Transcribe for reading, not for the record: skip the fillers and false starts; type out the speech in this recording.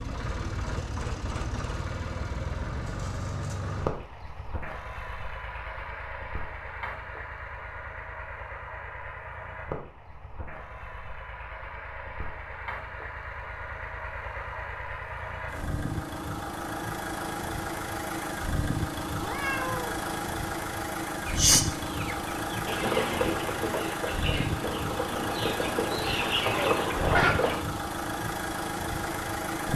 (no speech)